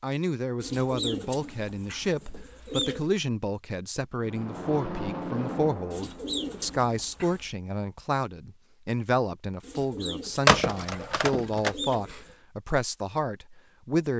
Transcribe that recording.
I knew there was no other bulkhead in the ship but the collision bulkhead separating the forepeak from the forehold. Sky scorching and unclouded, enveloped in a fulgur of sunshine that killed all thought, oppressed the heart, withered